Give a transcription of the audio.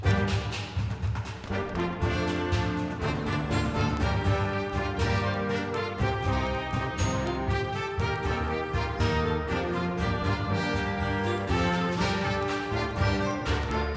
(no speech)